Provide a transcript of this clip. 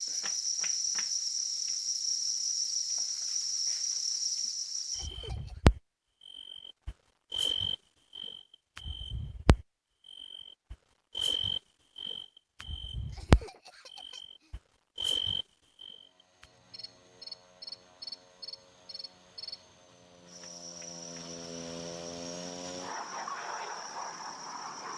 (no speech)